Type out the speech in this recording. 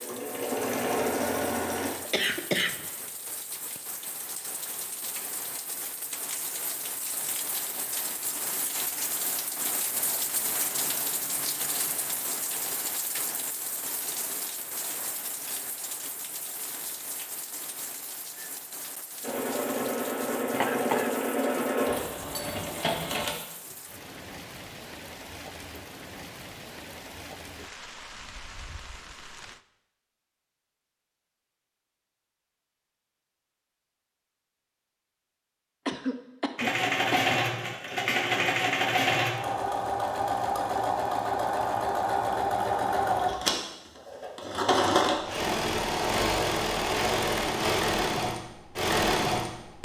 (no speech)